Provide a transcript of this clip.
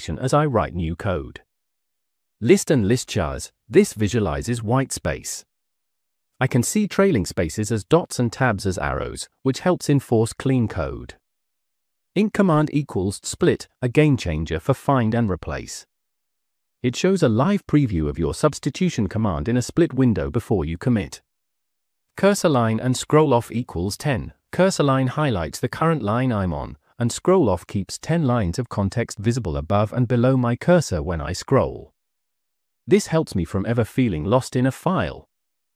as I write new code. List and list chars, this visualizes white space. I can see trailing spaces as dots and tabs as arrows, which helps enforce clean code. Int command equals split, a game changer for find and replace. It shows a live preview of your substitution command in a split window before you commit. Cursor line and scroll off equals 10. Cursor line highlights the current line I'm on, and scroll off keeps 10 lines of context visible above and below my cursor when I scroll. This helps me from ever feeling lost in a file.